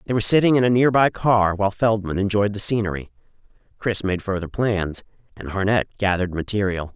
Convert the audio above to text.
They were sitting in a nearby car while Feldman enjoyed the scenery. Chris made further plans, and Harnett gathered material.